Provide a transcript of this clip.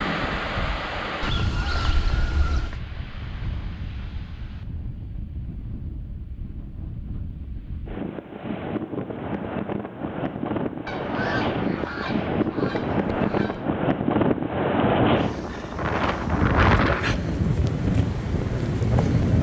(no speech)